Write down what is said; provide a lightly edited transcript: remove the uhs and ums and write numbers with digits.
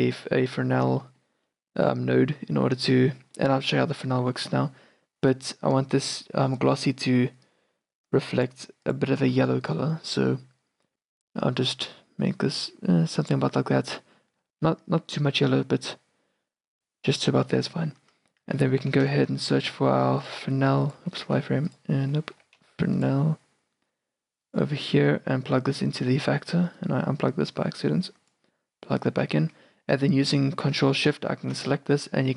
a Fresnel node in order to, and I'll show you how the Fresnel works now, but I want this glossy to reflect a bit of a yellow color, so I'll just make this something about like that. Not too much yellow, but just about there is fine. And then we can go ahead and search for our Fresnel, wireframe, and Fresnel over here, and plug this into the factor, and I unplugged this by accident. Plug that back in, and then using Control Shift I can select this, and you